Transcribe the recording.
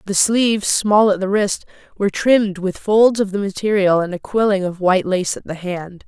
The sleeves, small at the wrist, were trimmed with folds of the material and a quilling of white lace at the hand.